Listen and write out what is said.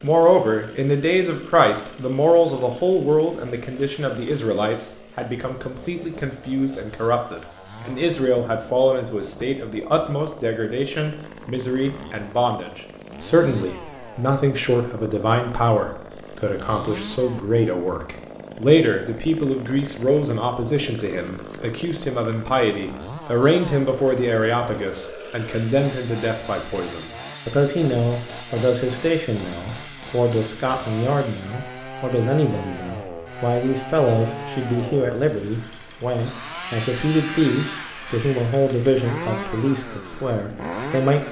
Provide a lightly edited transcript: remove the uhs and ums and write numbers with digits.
Moreover, in the days of Christ, the morals of the whole world and the condition of the Israelites had become completely confused and corrupted, and Israel had fallen into a state of the utmost degradation, misery, and bondage. Certainly, nothing short of a divine power could accomplish so great a work. Later, the people of Greece rose in opposition to him, accused him of impiety, arraigned him before the Areopagus, and condemned him to death by poison. But does he know, or does his station know, or does Scotland Yard know, or does anybody know, why these fellows should be here at liberty, when, as reputed thieves, to whom a whole division of police could swear, they might